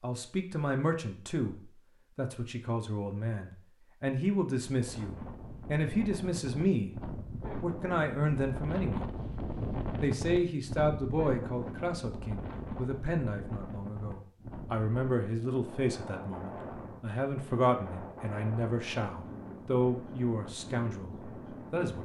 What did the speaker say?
I'll speak to my merchant, too. That's what she calls her old man. And he will dismiss you. And if he dismisses me, what can I earn then from anyone? They say he stabbed a boy called Krasotkin with a penknife not long ago. I remember his little face at that moment. I haven't forgotten him, and I never shall. Though you are a scoundrel. That is what